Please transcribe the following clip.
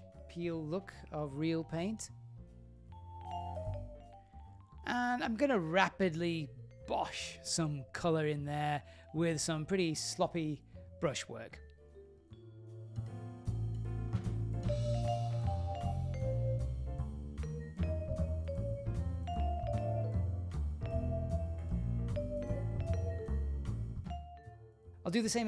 peel look of real paint. And I'm going to rapidly bosh some colour in there with some pretty sloppy brushwork. I'll do the same